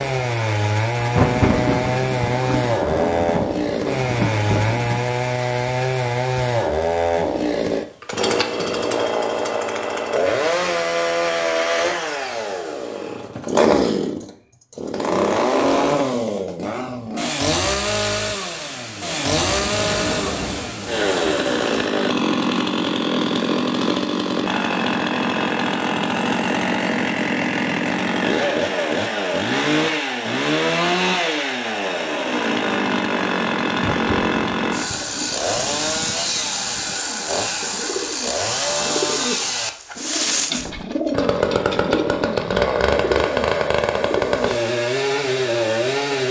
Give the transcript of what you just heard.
(no speech)